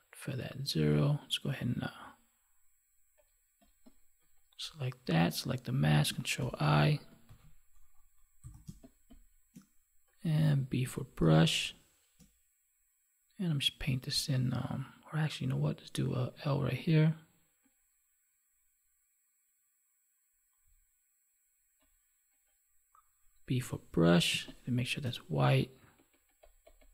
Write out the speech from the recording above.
For that 0, let's go ahead and select that, select the mask, Control I, and B for brush. And I'm just paint this in, or actually, you know what, let's do a L right here. B for brush, and make sure that's white.